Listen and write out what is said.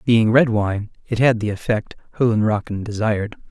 Being red wine, it had the effect Hulenrachen desired.